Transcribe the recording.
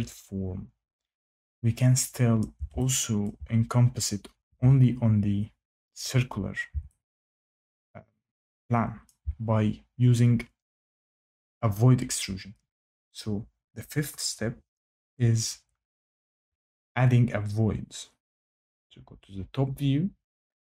form. We can still also encompass it only on the circular plan by using a void extrusion. So the fifth step is adding a void. So go to the top view